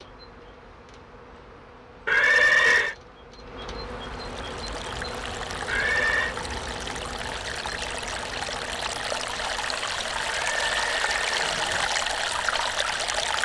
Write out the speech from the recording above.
(no speech)